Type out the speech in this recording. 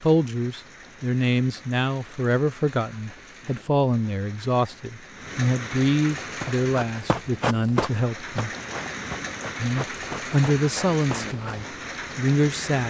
Soldiers, their names now forever forgotten, had fallen there exhausted, and had breathed their last with none to help them. And under the sullen sky, Lingers sat